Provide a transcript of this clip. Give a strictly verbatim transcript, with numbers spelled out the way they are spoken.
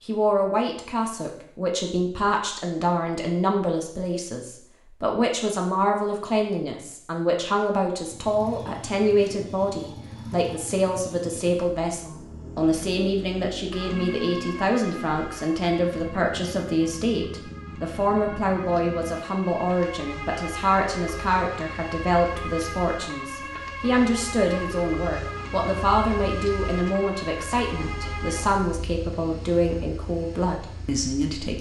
He wore a white cassock, which had been patched and darned in numberless places, but which was a marvel of cleanliness, and which hung about his tall, attenuated body like the sails of a disabled vessel. On the same evening that she gave me the eighty thousand francs intended for the purchase of the estate, the former ploughboy was of humble origin, but his heart and his character had developed with his fortunes. He understood his own worth. What the father might do in a moment of excitement, the son was capable of doing in cold blood. And to take